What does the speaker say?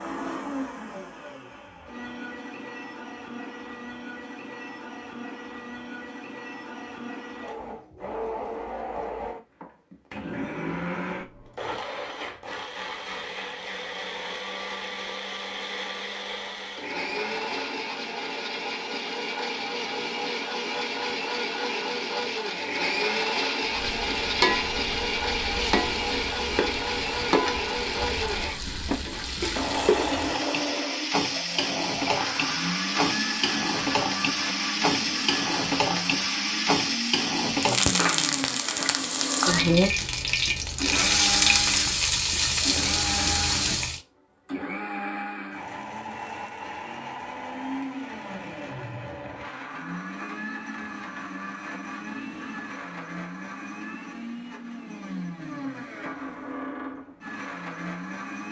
Okay.